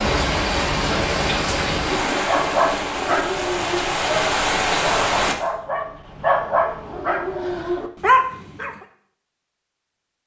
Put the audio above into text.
(no speech)